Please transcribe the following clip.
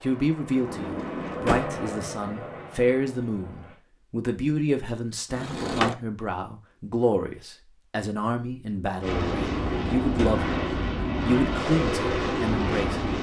He would be revealed to you, bright as the sun, fair as the moon, with the beauty of heaven stamped upon her brow, glorious as an army in battle array. You would love her, you would cling to her and embrace her.